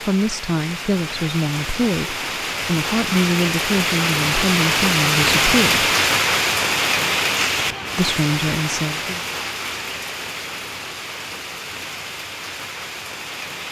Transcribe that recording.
From this time Phillips was not employed, and the heart-moving indications of impending famine disappeared. The stranger and said,